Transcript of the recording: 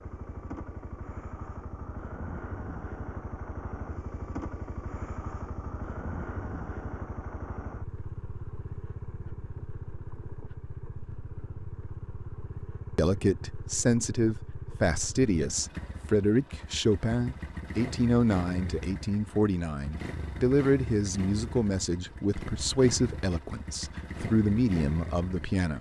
Delicate, sensitive, fastidious, Frédéric Chopin, 1809 to 1849, delivered his musical message with persuasive eloquence through the medium of the piano.